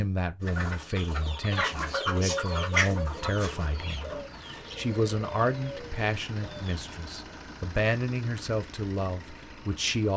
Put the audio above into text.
that woman of fatal intentions who had for a moment terrified him. She was an ardent, passionate mistress, abandoning herself to love which she